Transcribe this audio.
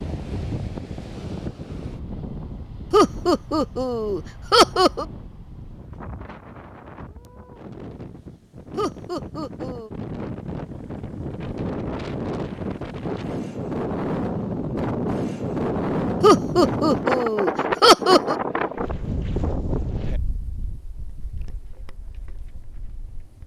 (no speech)